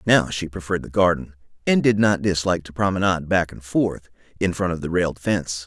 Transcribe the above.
Now she preferred the garden and did not dislike to promenade back and forth in front of the railed fence.